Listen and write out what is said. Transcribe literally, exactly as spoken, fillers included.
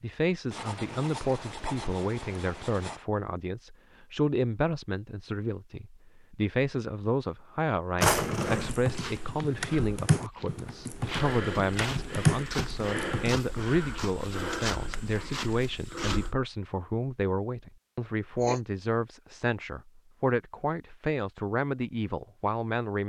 The faces of the unimportant people awaiting their turn for an audience showed embarrassment and servility. The faces of those of higher rank expressed a common feeling of awkwardness, covered by a mask of unconcern and ridicule of themselves, their situation, and the person for whom they were waiting. Reform deserves censure, for it quite fails to remedy evil, while men remain